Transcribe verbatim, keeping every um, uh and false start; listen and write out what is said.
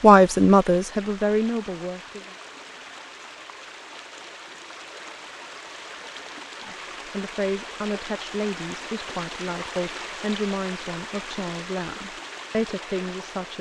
Wives and mothers have a very noble work. And the phrase unattached ladies is quite delightful and reminds one of Charles Lamb. Later things such